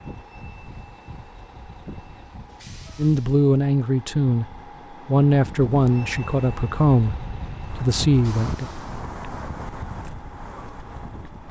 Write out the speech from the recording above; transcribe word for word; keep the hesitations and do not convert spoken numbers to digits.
The wind blew an angry tune. One after one she caught up her comb. To the sea went